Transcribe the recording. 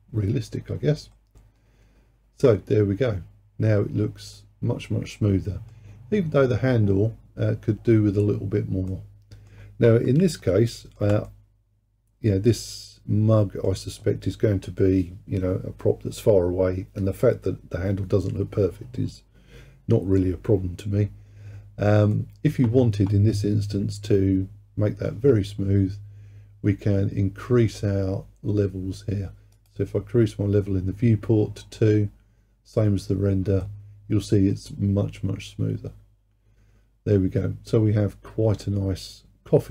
realistic, I guess. So there we go. Now it looks much smoother, even though the handle could do with a little bit more. Now in this case, this mug I suspect is going to be, a prop that's far away, and the fact that the handle doesn't look perfect is not really a problem to me. If you wanted in this instance to make that very smooth, we can increase our levels here. So if I increase my level in the viewport to 2, same as the render, you'll see it's much smoother. There we go. So we have quite a nice